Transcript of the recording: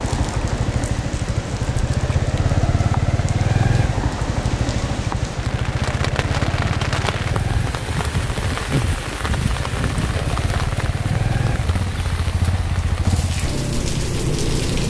(no speech)